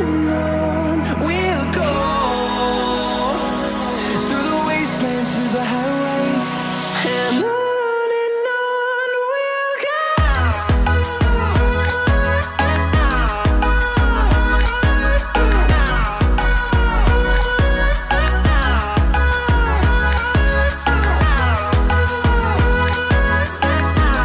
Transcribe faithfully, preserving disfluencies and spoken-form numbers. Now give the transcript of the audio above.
We'll go through the wastelands, through the highways, and on.